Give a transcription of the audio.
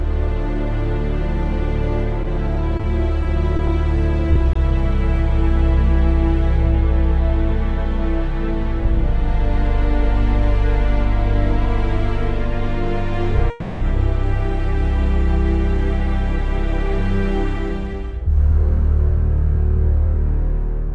(no speech)